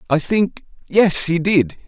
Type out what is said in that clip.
I think, yes, he did.